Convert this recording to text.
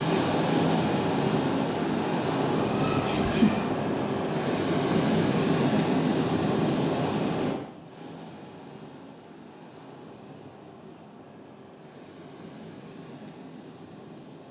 (no speech)